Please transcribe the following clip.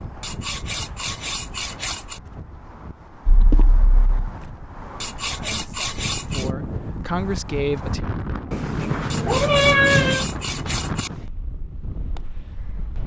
Congress gave a